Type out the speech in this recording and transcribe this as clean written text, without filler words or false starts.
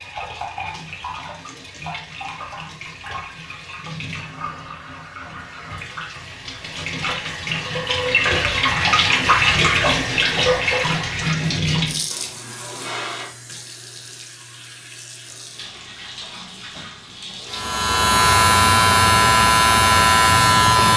(no speech)